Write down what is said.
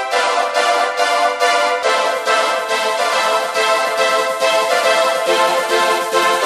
(no speech)